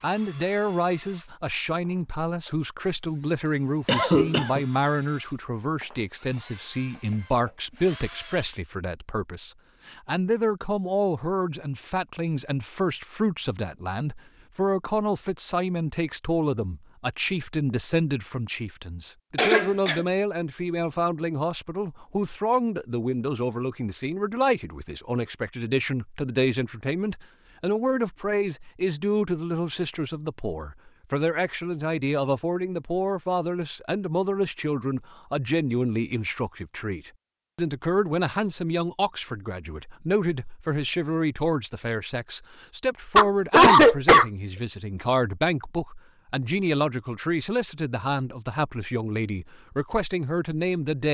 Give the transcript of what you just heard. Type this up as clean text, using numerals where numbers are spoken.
And there rises a shining palace whose crystal glittering roof is seen by mariners who traverse the extensive sea in barks built expressly for that purpose. And thither come all herds and fatlings and first fruits of that land, for O'Connell Fitzsimon takes toll of them, a chieftain descended from chieftains. The children of the male and female foundling hospital, who thronged the windows overlooking the scene, were delighted with this unexpected addition to the day's entertainment, and a word of praise is due to the Little Sisters of the Poor, for their excellent idea of affording the poor, fatherless and motherless children a genuinely instructive treat. It occurred when a handsome young Oxford graduate, noted for his chivalry towards the fair sex, stepped forward and, presenting his visiting card, bank book, and genealogical tree, solicited the hand of the hapless young lady, requesting her to name the day